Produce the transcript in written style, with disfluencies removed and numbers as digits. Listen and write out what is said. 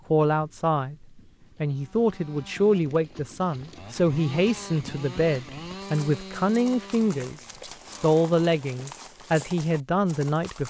call outside, and he thought it would surely wake the sun, so he hastened to the bed, and with cunning fingers stole the leggings, as he had done the night before.